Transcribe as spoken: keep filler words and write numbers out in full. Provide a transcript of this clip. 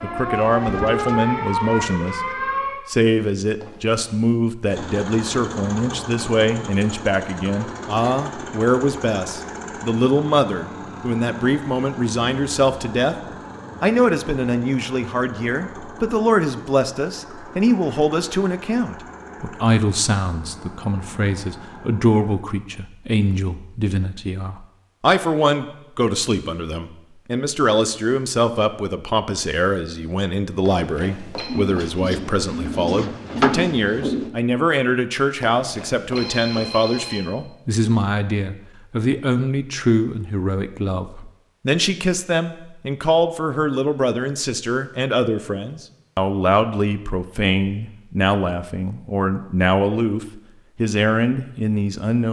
The crooked arm of the rifleman was motionless, save as it just moved that deadly circle an inch this way, an inch back again. Ah, where was Bess, the little mother, who in that brief moment resigned herself to death? I know it has been an unusually hard year, but the Lord has blessed us, and He will hold us to an account. What idle sounds the common phrases, adorable creature, angel, divinity are. I, for one, go to sleep under them. And Mister Ellis drew himself up with a pompous air as he went into the library, whither his wife presently followed. For ten years, I never entered a church house except to attend my father's funeral. This is my idea of the only true and heroic love. Then she kissed them and called for her little brother and sister and other friends. Now loudly profane, now laughing, or now aloof, his errand in these unknown